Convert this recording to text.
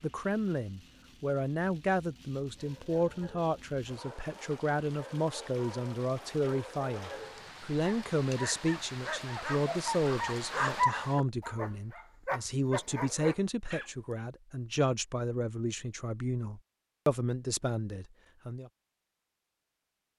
The Kremlin, where are now gathered the most important art treasures of Petrograd and of Moscow, is under artillery fire. Krylenko made a speech in which he implored the soldiers not to harm Dukhonin, as he was to be taken to Petrograd and judged by the Revolutionary Tribunal. The government disbanded, and the